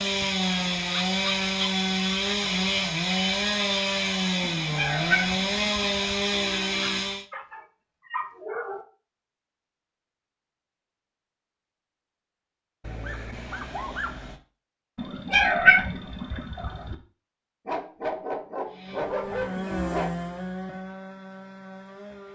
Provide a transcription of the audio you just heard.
(no speech)